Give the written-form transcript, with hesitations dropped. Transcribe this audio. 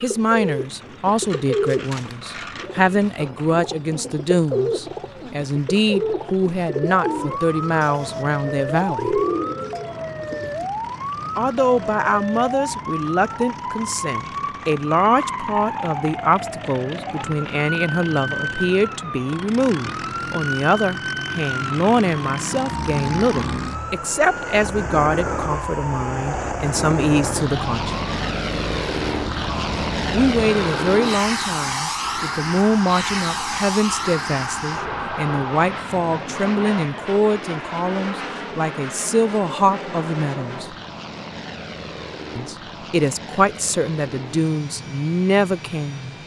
His miners also did great wonders, having a grudge against the dunes, as indeed who had not for 30 miles round their valley. Although by our mother's reluctant consent, a large part of the obstacles between Annie and her lover appeared to be removed. On the other hand, Lorna and myself gained little, except as regarded comfort of mind and some ease to the conscience. We waited a very long time, with the moon marching up heaven steadfastly, and the white fog trembling in chords and columns like a silver harp of the meadows. It is quite certain that the dunes never came.